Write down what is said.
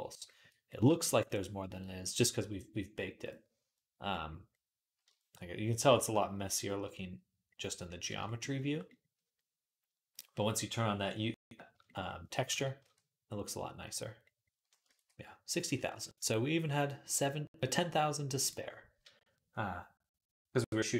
It looks like there's more than it is just because we've baked it. You can tell it's a lot messier looking just in the geometry view. But once you turn on that texture, it looks a lot nicer. Yeah, 60,000. So we even had 10,000 to spare because we were shooting